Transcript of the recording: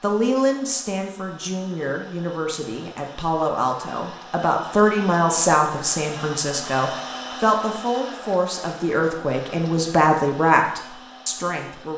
The Leland Stanford Junior University at Palo Alto, about 30 miles south of San Francisco, felt the full force of the earthquake and was badly racked. Strength were